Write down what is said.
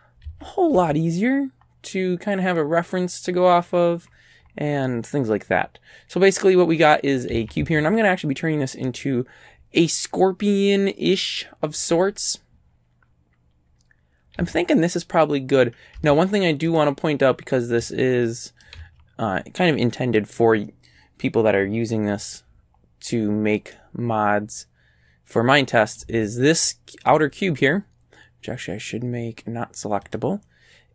a whole lot easier to kind of have a reference to go off of and things like that. So basically what we got is a cube here, and I'm going to actually be turning this into a scorpion-ish of sorts. I'm thinking this is probably good. Now, one thing I do want to point out, because this is kind of intended for people that are using this to make mods for mine tests, is this outer cube here, which actually I should make not selectable,